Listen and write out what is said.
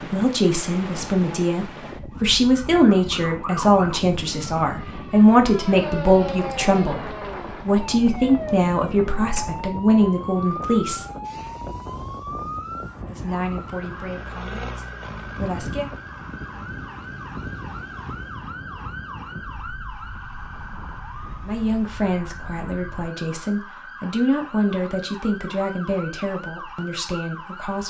"Well, Jason," whispered Medea, for she was ill-natured, as all enchantresses are, and wanted to make the bold youth tremble, "what do you think now of your prospect of winning the Golden Fleece?" "As 49 brave comrades will ask you." "My young friends," quietly replied Jason, "I do not wonder that you think the dragon very terrible. Understand, her cause